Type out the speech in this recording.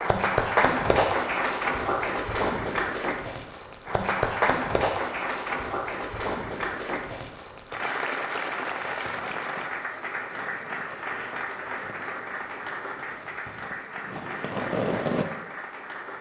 (no speech)